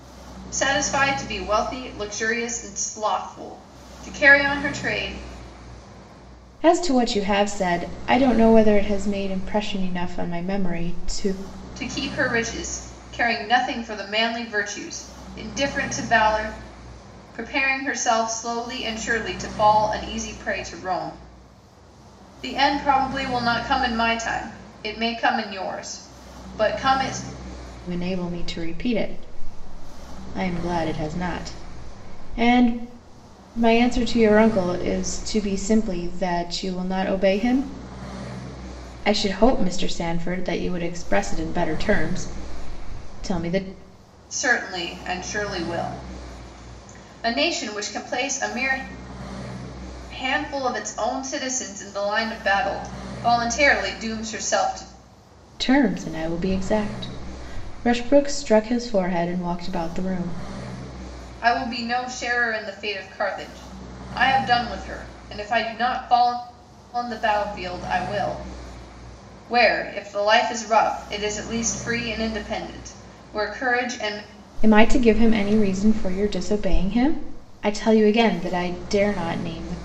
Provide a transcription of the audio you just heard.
Satisfied to be wealthy, luxurious, and slothful, to carry on her trade. As to what you have said, I don't know whether it has made impression enough on my memory to keep her riches, caring nothing for the manly virtues, indifferent to valor, preparing herself slowly and surely to fall an easy prey to Rome. The end probably will not come in my time. It may come in yours, but come it. Enable me to repeat it. I am glad it has not. And my answer to your uncle is to be simply that you will not obey him? I should hope, Mr. Sandford, that you would express it in better terms. Tell me that. Certainly, and surely will. A nation which can place a mere handful of its own citizens in the line of battle voluntarily dooms herself to terms, and I will be exact. Rushbrook struck his forehead and walked about the room. I will be no sharer in the fate of Carthage. I have done with her, and if I do not fall on the battlefield, I will. Where, if the life is rough, it is at least free and independent. Where courage and... Am I to give him any reason for your disobeying him? I tell you again that I dare not name the